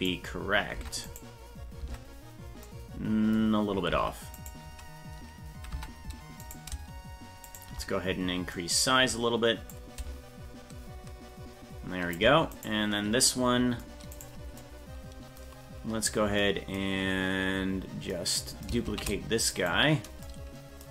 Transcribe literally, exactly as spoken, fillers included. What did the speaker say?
be correct. Mm, a little bit off. Let's go ahead and increase size a little bit. There we go. And then this one, let's go ahead and just duplicate this guy.